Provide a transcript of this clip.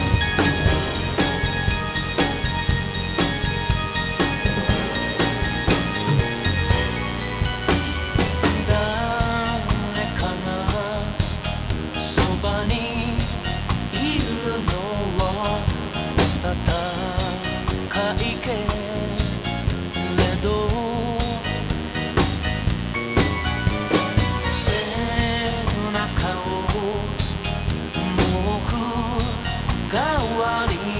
(no speech)